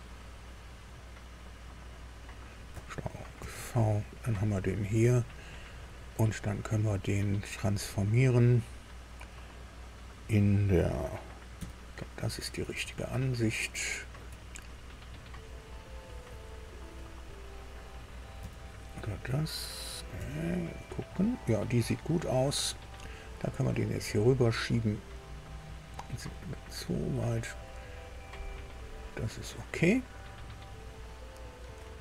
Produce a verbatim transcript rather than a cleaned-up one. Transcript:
V, dann haben wir den hier und dann können wir den transformieren in der, das ist die richtige Ansicht, oder das, äh, gucken, ja, die sieht gut aus, da können wir den jetzt hier rüber schieben, zu weit, das ist okay.